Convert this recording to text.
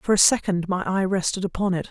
For a second my eye rested upon it.